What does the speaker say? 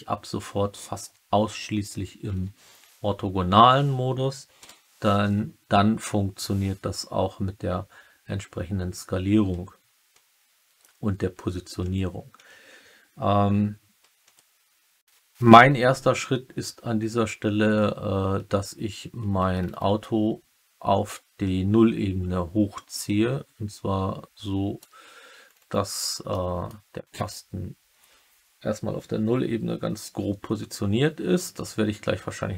ab sofort fast ausschließlich im orthogonalen Modus. Dann funktioniert das auch mit der entsprechenden Skalierung und der Positionierung. Mein erster Schritt ist an dieser Stelle, dass ich mein Auto auf die Nullebene hochziehe, und zwar so, dass der Kasten erstmal auf der Nullebene ganz grob positioniert ist. Das werde ich gleich wahrscheinlich